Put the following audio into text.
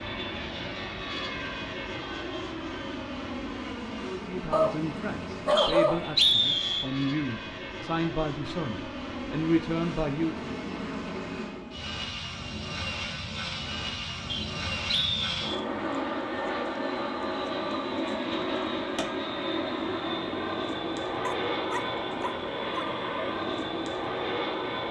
In France, stable absence on Munich, signed by Busoni, and returned by you.